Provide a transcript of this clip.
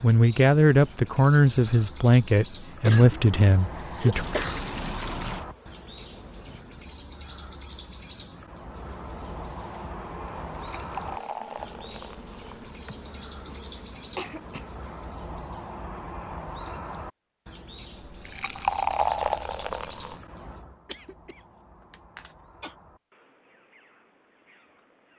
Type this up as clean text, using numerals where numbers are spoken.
When we gathered up the corners of his blanket and lifted him, he